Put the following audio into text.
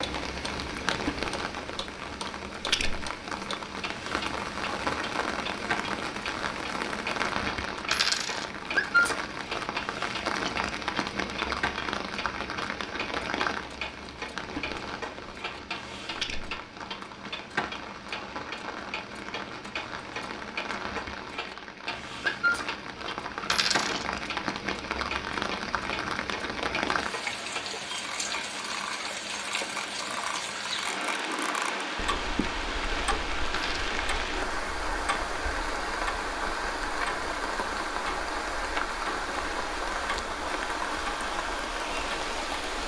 (no speech)